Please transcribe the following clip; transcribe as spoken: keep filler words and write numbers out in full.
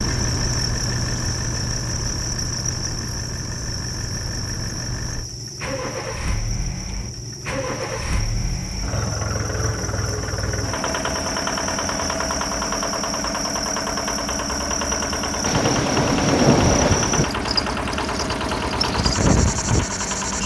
(no speech)